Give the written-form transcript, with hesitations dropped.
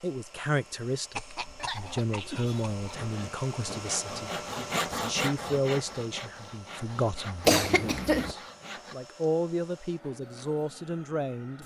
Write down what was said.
It was characteristic, in the general turmoil attending the conquest of the city, the chief railway station had been forgotten by the victors. Like all the other peoples, exhausted and drained,